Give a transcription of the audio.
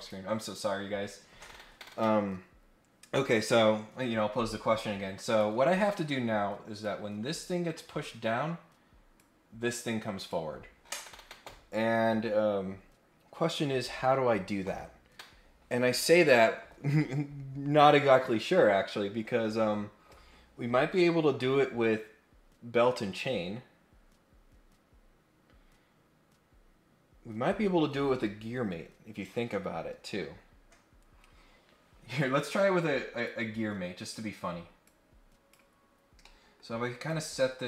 screen. I'm so sorry, you guys. Okay, so, you know, I'll pose the question again. So what I have to do now is that when this thing gets pushed down, this thing comes forward. And question is, how do I do that? And I say that not exactly sure, actually, because we might be able to do it with belt and chain. We might be able to do it with a gear mate, if you think about it, too. Here, let's try it with a gear mate, just to be funny. So if I can kind of set this